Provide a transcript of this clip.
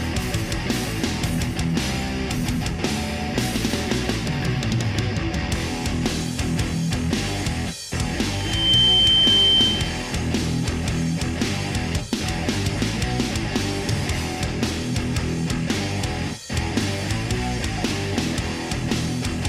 (no speech)